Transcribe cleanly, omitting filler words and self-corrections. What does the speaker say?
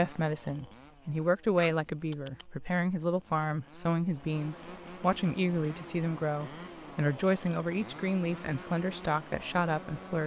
best medicine, and he worked away like a beaver, preparing his little farm, sowing his beans, watching eagerly to see them grow, and rejoicing over each green leaf and slender stalk that shot up and flourished